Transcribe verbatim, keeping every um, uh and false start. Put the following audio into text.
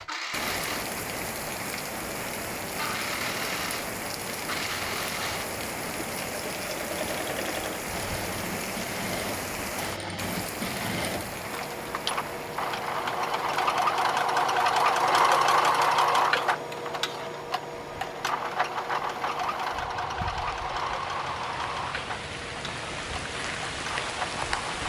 (no speech)